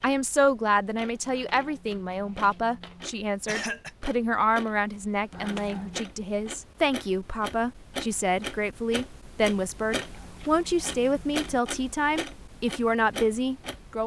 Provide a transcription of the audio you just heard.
I am so glad that I may tell you everything, my own Papa, she answered, putting her arm around his neck and laying her cheek to his. Thank you, Papa, she said gratefully, then whispered, Won't you stay with me till tea time, if you are not busy?